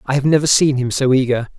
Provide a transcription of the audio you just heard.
I have never seen him so eager.